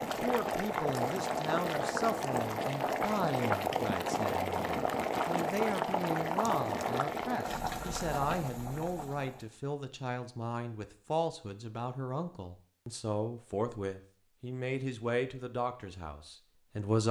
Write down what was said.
Poor people in this town are suffering and dying, cried Sandy, and they are being robbed and oppressed. He said I had no right to fill the child's mind with falsehoods about her uncle. And so, forthwith, he made his way to the doctor's house, and was